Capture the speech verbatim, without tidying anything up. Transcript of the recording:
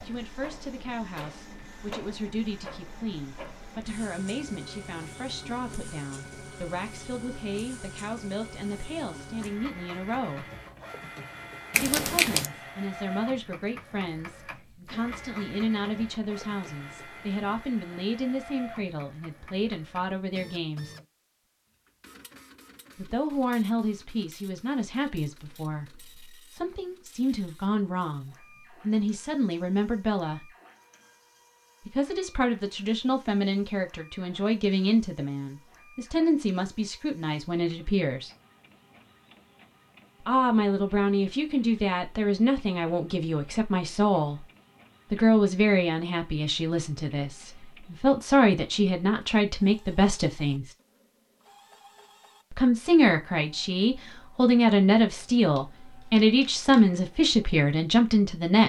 She went first to the cow-house, which it was her duty to keep clean, but to her amazement she found fresh straw put down, the racks filled with hay, the cows milked, and the pails standing neatly in a row. They were cousins, and as their mothers were great friends, and constantly in and out of each other's houses, they had often been laid in the same cradle and had played and fought over their games. But though Houarn held his peace, he was not as happy as before. Something seemed to have gone wrong, and then he suddenly remembered Bella. Because it is part of the traditional feminine character to enjoy giving in to the man, this tendency must be scrutinized when it appears. "Ah, my little brownie, if you can do that, there is nothing I won't give you except my soul." The girl was very unhappy as she listened to this, and felt sorry that she had not tried to make the best of things. "Come, Singer," cried she, holding out a net of steel, and at each summons a fish appeared and jumped into the net.